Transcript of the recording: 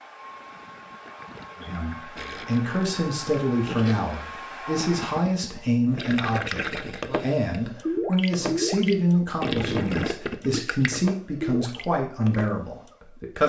and curse him steadily for an hour is his highest aim and object. And when he has succeeded in accomplishing this, his conceit becomes quite unbearable.